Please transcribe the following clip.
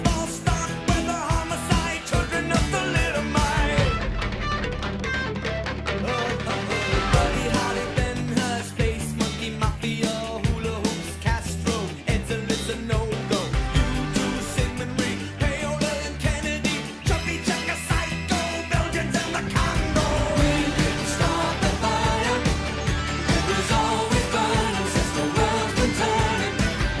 (no speech)